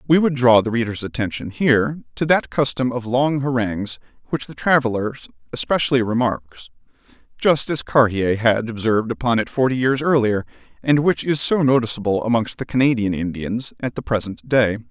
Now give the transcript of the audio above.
We would draw the reader's attention here to that custom of long harangues which the traveller especially remarks, just as Cartier had observed upon it 40 years earlier, and which is so noticeable amongst the Canadian Indians at the present day,